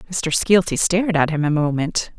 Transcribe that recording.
Mr. Skeelty stared at him a moment.